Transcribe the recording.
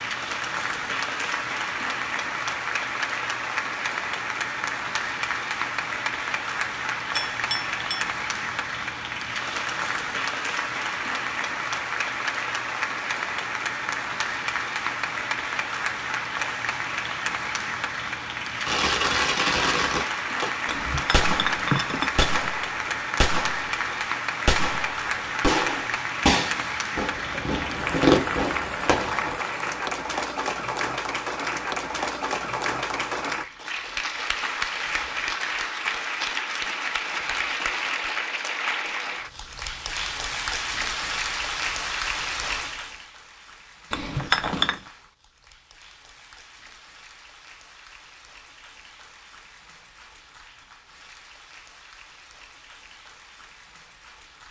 (no speech)